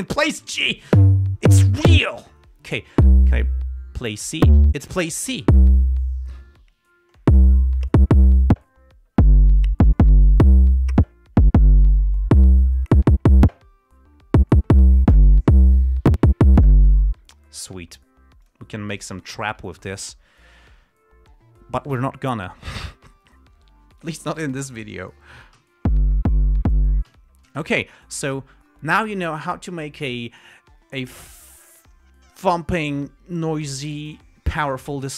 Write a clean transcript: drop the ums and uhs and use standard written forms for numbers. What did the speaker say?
place G. It's real. Okay, can I play C? It's place C. Sweet. We can make some trap with this. But we're not gonna. At least not in this video. Okay, so now you know how to make a thumping, noisy, powerful